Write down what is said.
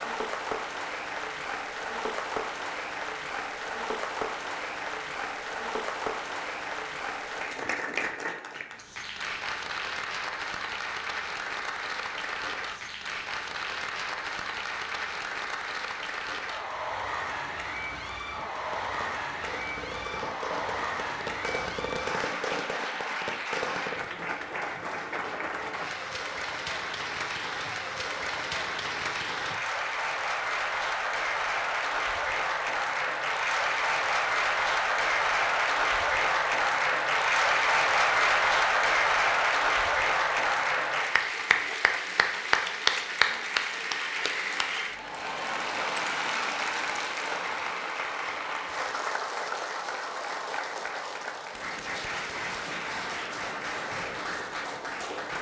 (no speech)